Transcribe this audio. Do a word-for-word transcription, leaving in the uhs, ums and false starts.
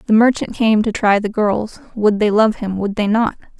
The merchant came to try the girls. Would they love him? Would they not?